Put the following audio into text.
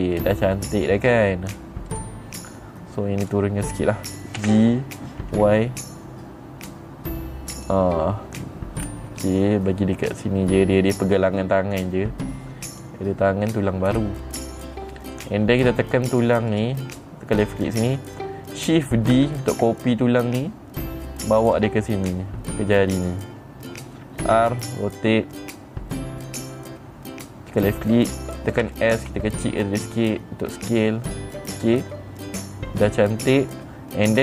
Dah cantik dah kan. So yang ni turunnya sikit lah. G, Y. Okay, bagi dekat sini je. Dia pergelangan tangan je. Ada tangan tulang baru. And then kita tekan tulang ni, tekan left klik sini, Shift D untuk copy tulang ni, bawa dia ke sini, ke jari ni. R, rotate, tekan left klik, tekan S, kita kecil dia sikit untuk scale. Okay, dah cantik. And then